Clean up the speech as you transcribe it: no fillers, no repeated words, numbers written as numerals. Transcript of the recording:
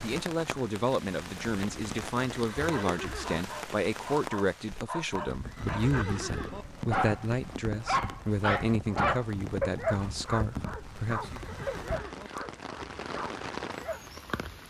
The intellectual development of the Germans is defined to a very large extent by a court-directed officialdom. You, Lisa, with that light dress, without anything to cover you but that brown scarf, perhaps...